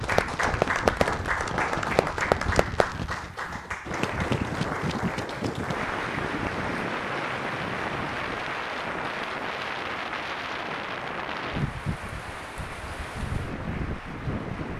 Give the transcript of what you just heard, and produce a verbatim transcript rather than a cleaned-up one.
(no speech)